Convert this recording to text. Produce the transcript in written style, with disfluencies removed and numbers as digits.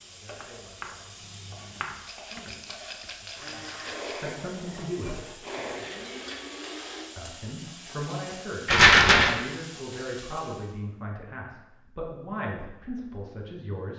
Has something to do with it. From what I've heard, readers will very probably be inclined to ask, but why would principles such as yours